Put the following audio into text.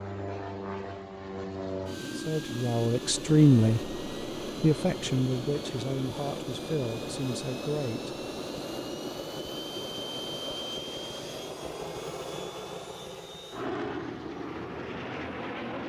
Said Raoul extremely. The affection with which his own heart was filled seemed so great.